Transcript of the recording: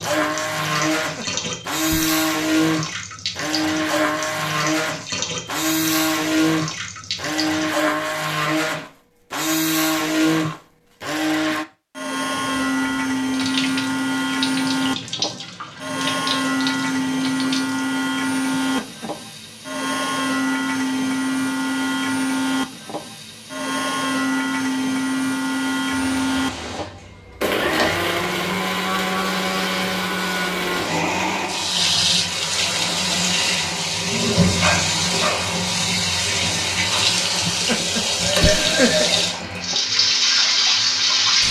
(no speech)